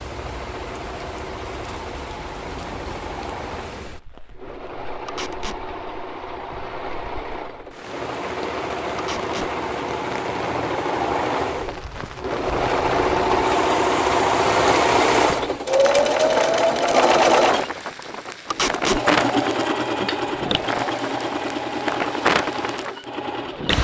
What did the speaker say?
(no speech)